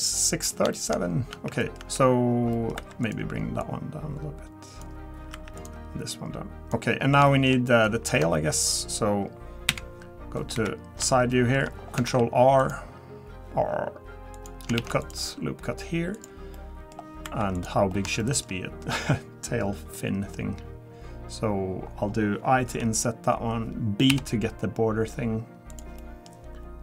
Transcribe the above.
637. Okay, so maybe bring that one down a little bit. This one down. Okay, and now we need the tail, I guess. So go to side view here, Control R, loop cut here. And how big should this be? A tail fin thing. So I'll do I to inset that one, B to get the border thing.